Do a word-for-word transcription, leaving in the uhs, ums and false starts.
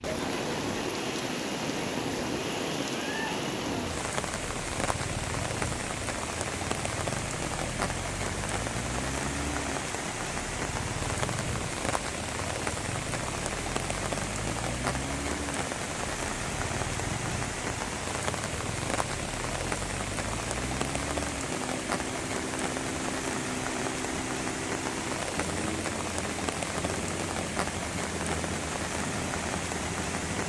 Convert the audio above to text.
(no speech)